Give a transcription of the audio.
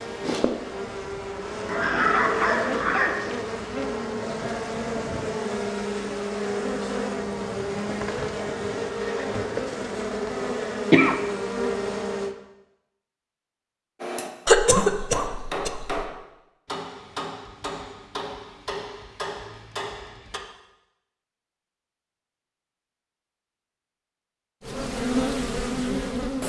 (no speech)